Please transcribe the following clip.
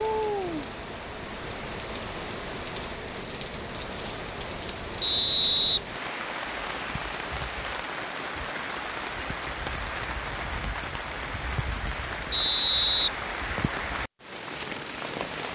(no speech)